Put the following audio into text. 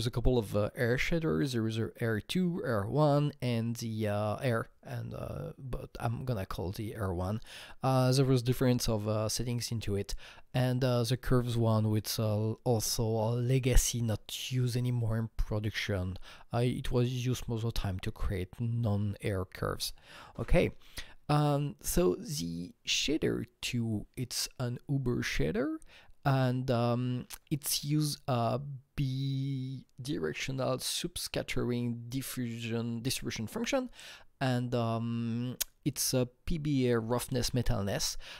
There's a couple of air shaders. There is Air 2, Air 1, and the Air, and but I'm gonna call the Air 1. There was difference of settings into it, and the curves one, which also a legacy, not used anymore in production. It was used most of the time to create non-air curves. Okay. So the shader 2, it's an Uber shader, and it's used bidirectional subscattering distribution function, and it's a PBA roughness metalness.